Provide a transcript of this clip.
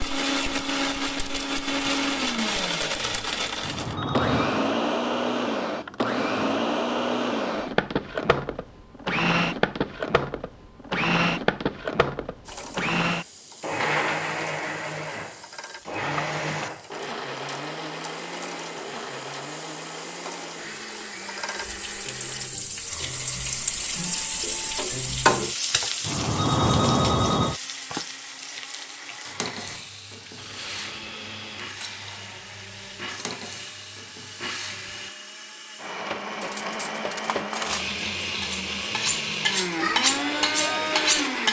(no speech)